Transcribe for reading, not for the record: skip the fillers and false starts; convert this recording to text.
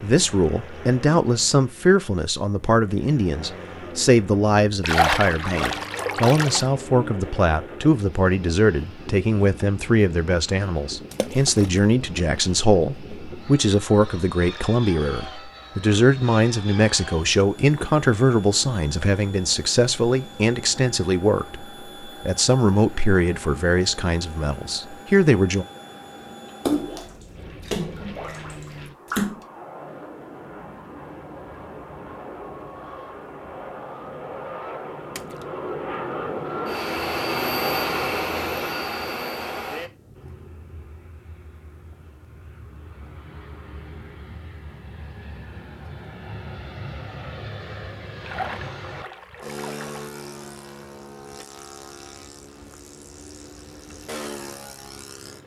This rule, and doubtless some fearfulness on the part of the Indians, saved the lives of the entire band. While on the South Fork of the Platte, 2 of the party deserted, taking with them 3 of their best animals. Hence they journeyed to Jackson's Hole, which is a fork of the Great Columbia River. The deserted mines of New Mexico show incontrovertible signs of having been successfully and extensively worked at some remote period for various kinds of metals. Here they were joined.